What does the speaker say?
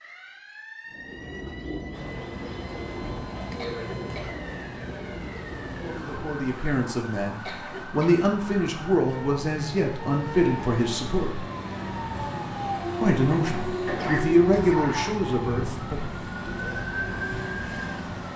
Before the appearance of man, when the unfinished world was as yet unfitted for his support. Quite an ocean, with the irregular shores of Earth, but